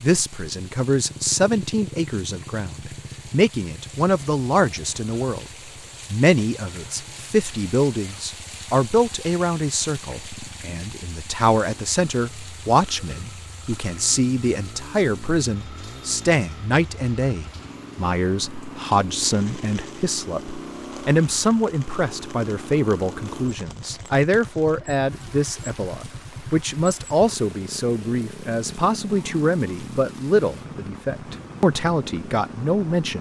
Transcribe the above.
This prison covers 17 acres of ground, making it one of the largest in the world. Many of its 50 buildings are built around a circle, and in the tower at the center, watchmen, who can see the entire prison, stand night and day. Myers, Hodgson, and Hislop, and am somewhat impressed by their favorable conclusions. I therefore add this epilogue, which must also be so brief as possibly to remedy but little the defect. Mortality got no mention